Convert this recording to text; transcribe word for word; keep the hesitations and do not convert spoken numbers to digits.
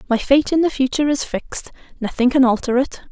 My fate in the future is fixed, nothing can alter it.